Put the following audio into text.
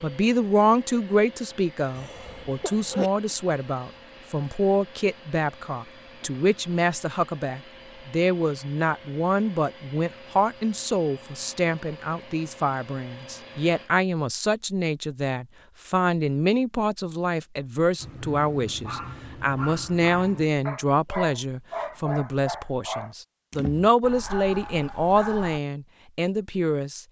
but be the wrong too great to speak of, or too small to sweat about, from poor Kit Babcock to rich Master Huckaback, there was not one but went heart and soul for stamping out these firebrands. Yet I am of such nature that, finding many parts of life adverse to our wishes, I must now and then draw pleasure from the blessed portions. The noblest lady in all the land, and the purest,